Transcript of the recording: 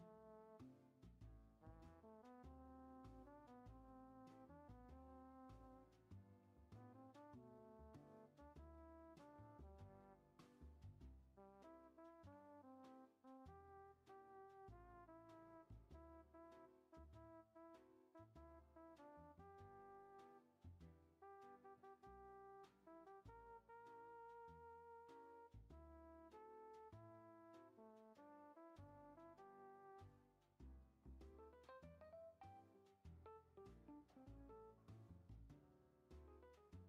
(no speech)